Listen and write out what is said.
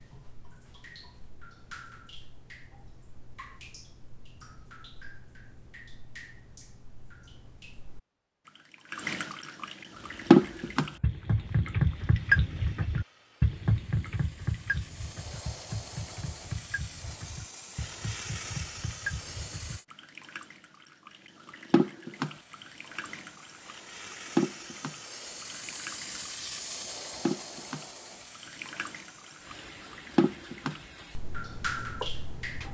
(no speech)